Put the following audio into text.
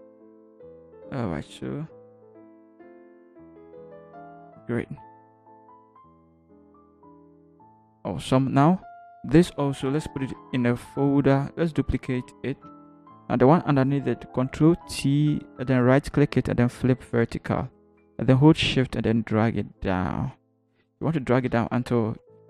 Alright, so great. Awesome. Now this also, let's put it in a folder. Let's duplicate it, and the one underneath it, Control T, and then right click it, and then flip vertical, and then hold Shift and then drag it down. You want to drag it down until